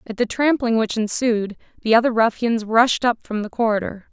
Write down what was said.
At the trampling which ensued, the other ruffians rushed up from the corridor.